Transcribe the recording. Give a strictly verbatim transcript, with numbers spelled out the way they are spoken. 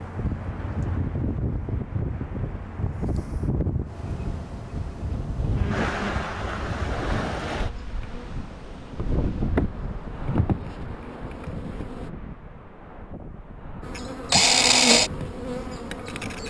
(no speech)